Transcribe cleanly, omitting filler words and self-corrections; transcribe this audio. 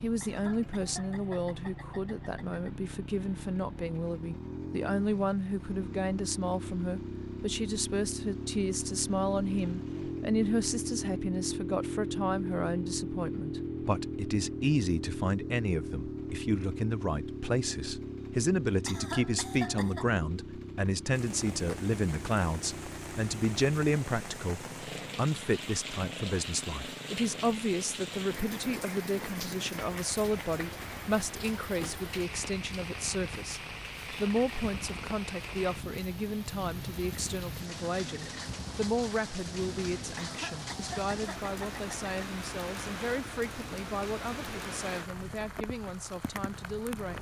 He was the only person in the world who could at that moment be forgiven for not being Willoughby, the only one who could have gained a smile from her, but she dispersed her tears to smile on him, and in her sister's happiness forgot for a time her own disappointment. But it is easy to find any of them if you look in the right places. His inability to keep his feet on the ground, and his tendency to live in the clouds, and to be generally impractical, unfit this type for business life. It is obvious that the rapidity of the decomposition of a solid body must increase with the extension of its surface. The more points of contact we offer in a given time to the external chemical agent, the more rapid will be its action. It's guided by what they say of themselves, and very frequently by what other people say of them, without giving oneself time to deliberate.